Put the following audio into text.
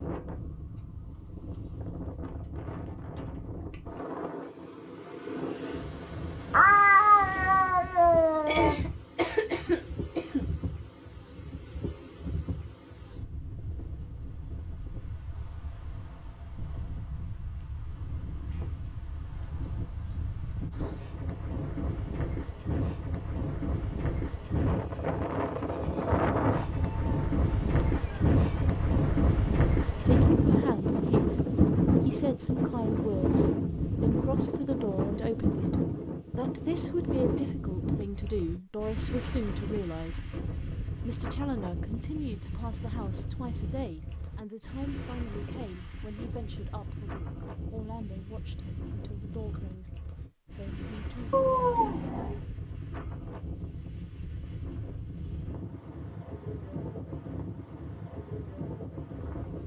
He said some kind words, then crossed to the door and opened it. That this would be a difficult thing to do, Doris was soon to realise. Mr. Challoner continued to pass the house twice a day, and the time finally came when he ventured up the walk. Orlando watched him until the door closed. Then he too